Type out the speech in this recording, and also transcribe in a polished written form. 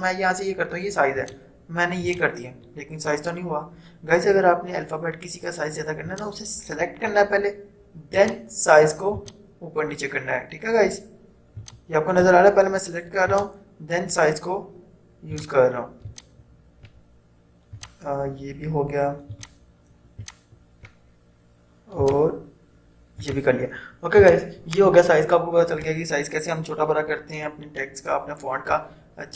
मैं यहाँ से ये करता हूँ, ये साइज़ है, मैंने ये कर दिया लेकिन साइज़ तो नहीं हुआ। गाइस अगर आपने अल्फ़ाबेट किसी का साइज़ ज़्यादा करना है ना, उसे सेलेक्ट करना है पहले, देन साइज़ को ऊपर नीचे करना है। ठीक है गाइस, ये आपको नज़र आ रहा है, पहले मैं सेलेक्ट कर रहा हूँ देन साइज़ को यूज़ कर रहा हूँ। ये भी हो गया और ये भी कर लिया। ओके गाइस, ये हो गया साइज़ का। आपको पता चल गया कि साइज़ कैसे हम छोटा बड़ा करते हैं अपने टेक्स्ट का, अपने फॉन्ट का।